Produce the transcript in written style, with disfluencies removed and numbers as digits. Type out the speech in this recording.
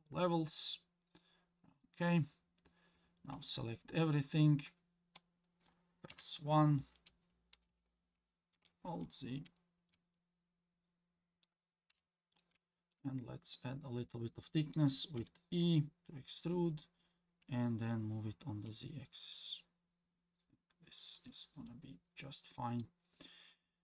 levels. Okay, now select everything, press 1, Alt-Z, and let's add a little bit of thickness with E to extrude, and then move it on the Z-axis. This is gonna be just fine.